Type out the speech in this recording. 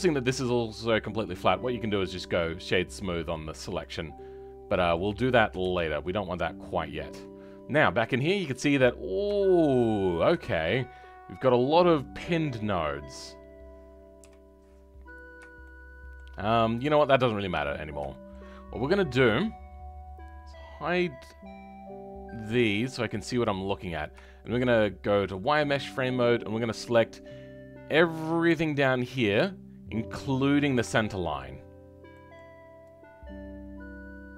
That this is also completely flat, what you can do is just go shade smooth on the selection, but we'll do that later. We don't want that quite yet. Now back in here you can see that, oh, okay, we've got a lot of pinned nodes. You know what, that doesn't really matter anymore. What we're gonna do is hide these so I can see what I'm looking at, and we're gonna go to wire mesh frame mode, and we're gonna select everything down here, including the center line.